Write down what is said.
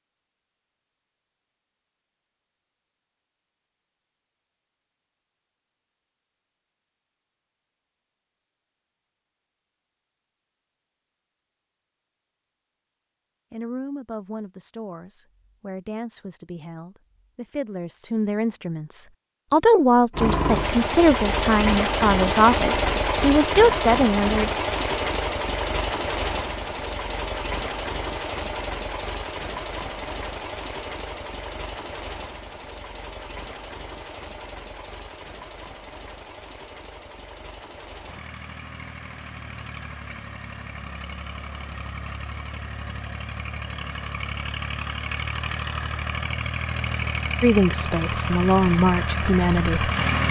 In a room above one of the stores, where a dance was to be held, the fiddlers tuned their instruments. Although Walter spent considerable time in his father's office, he was still studying under breathing space in the long march of humanity.